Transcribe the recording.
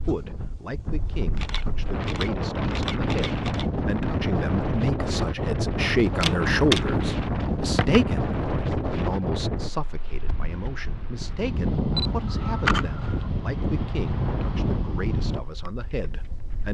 would, like the king, touch the greatest ones on the head, and touching them make such heads shake on their shoulders. Mistaken? Being almost suffocated by emotion. Mistaken? What has happened then? Like the king, touch the greatest of us on the head,